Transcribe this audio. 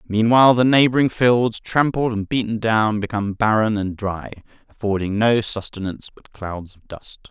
Meanwhile, the neighbouring fields, trampled and beaten down, become barren and dry, affording no sustenance but clouds of dust.